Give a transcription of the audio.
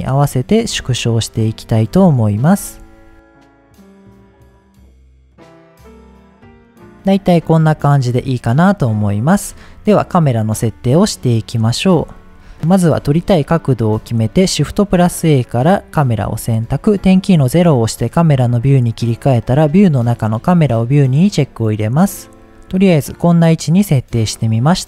合わせて縮小していきたいと思います。だいたいこんな感じでいいかなと思います。ではカメラの設定をしていきましょう。まずは撮りたい角度を決めて Shift+A からカメラを選択、点キーの0を押してカメラのビューに切り替えたらビューの中のカメラをビューにチェックを入れます。とりあえずこんな位置に設定してみました。